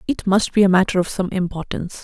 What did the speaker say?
It must be a matter of some importance.